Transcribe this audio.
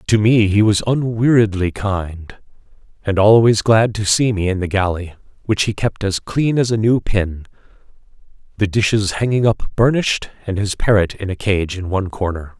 To me he was unweariedly kind, and always glad to see me in the galley, which he kept as clean as a new pin, the dishes hanging up burnished, and his parrot in a cage in one corner.